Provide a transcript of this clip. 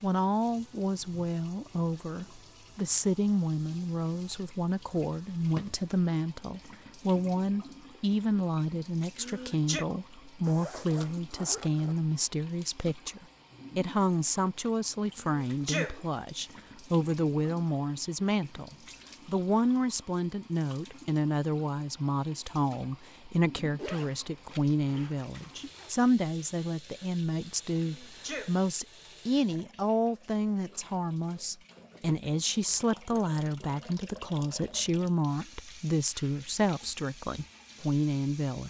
When all was well over, the sitting women rose with one accord and went to the mantel, where one even lighted an extra candle more clearly to scan the mysterious picture. It hung sumptuously framed in plush over the Widow Morris's mantel, the one resplendent note in an otherwise modest home in a characteristic Queen Anne village. Some days they let the inmates do most any old thing that's harmless, and as she slipped the ladder back into the closet, she remarked, this to herself strictly, Queen Anne village.